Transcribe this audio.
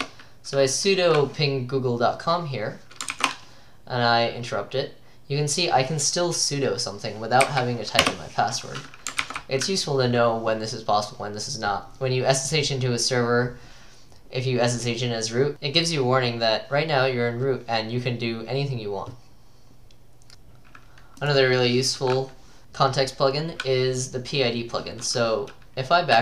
So I sudo ping google.com here, and I interrupt it. You can see I can still sudo something without having to type in my password. It's useful to know when this is possible, when this is not. When you SSH into a server, if you SSH in as root, it gives you a warning that right now you're in root and you can do anything you want. Another really useful context plugin is the PID plugin. So if I